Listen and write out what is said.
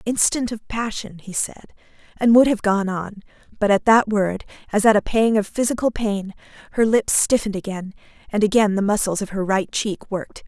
instant of passion, he said, and would have gone on, but at that word, as at a pang of physical pain, her lips stiffened again, and again the muscles of her right cheek worked,